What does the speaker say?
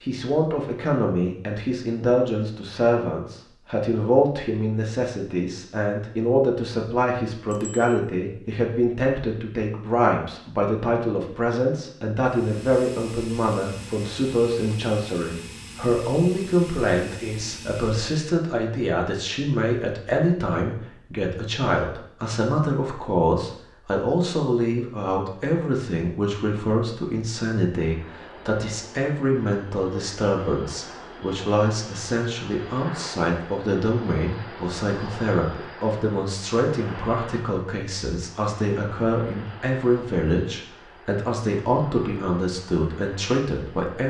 His want of economy and his indulgence to servants had involved him in necessities, and in order to supply his prodigality, he had been tempted to take bribes by the title of presents, and that in a very open manner, from suitors in chancery. Her only complaint is a persistent idea that she may at any time get a child. As a matter of course, I also leave out everything which refers to insanity, that is, every mental disturbance, which lies essentially outside of the domain of psychotherapy, of demonstrating practical cases as they occur in every village and as they ought to be understood and treated by